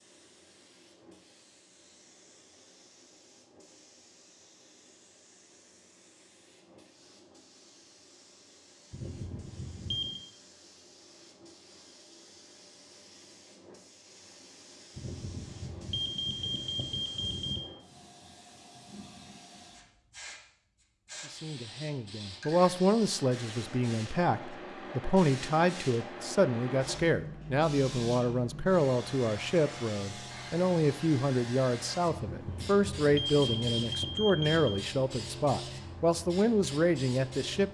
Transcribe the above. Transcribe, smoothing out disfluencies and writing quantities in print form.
Seemed to hang again. But whilst one of the sledges was being unpacked, the pony tied to it suddenly got scared. Now the open water runs parallel to our ship road and only a few hundred yards south of it. First-rate building in an extraordinarily sheltered spot. Whilst the wind was raging at this ship